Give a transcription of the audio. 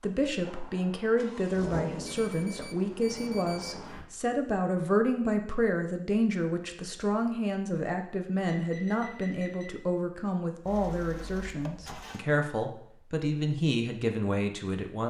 The bishop, being carried thither by his servants, weak as he was, set about averting by prayer the danger which the strong hands of active men had not been able to overcome with all their exertions. Careful, but even he had given way to it at once.